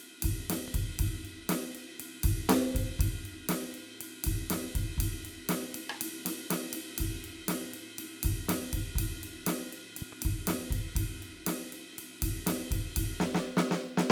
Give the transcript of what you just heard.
(no speech)